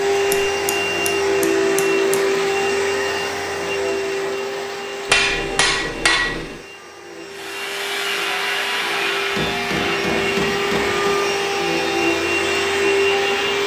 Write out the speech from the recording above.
(no speech)